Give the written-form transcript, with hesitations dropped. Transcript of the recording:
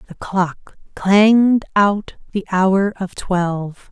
The clock clanged out the hour of 12.